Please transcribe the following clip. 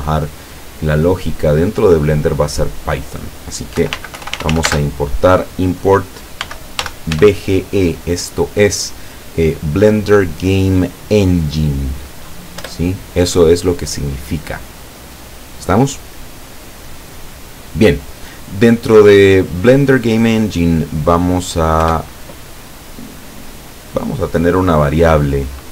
la lógica dentro de Blender va a ser Python. Así que vamos a importar import BGE, esto es Blender Game Engine, ¿sí? Eso es lo que significa. ¿Estamos? Bien, dentro de Blender Game Engine vamos a tener una variable